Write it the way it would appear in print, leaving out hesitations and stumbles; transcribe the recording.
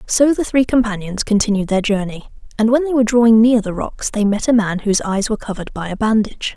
So the three companions continued their journey, and when they were drawing near the rocks they met a man whose eyes were covered by a bandage.